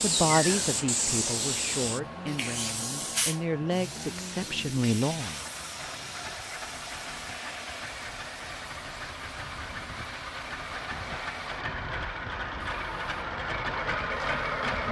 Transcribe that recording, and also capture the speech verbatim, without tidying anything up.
The bodies of these people were short and round, and their legs exceptionally long.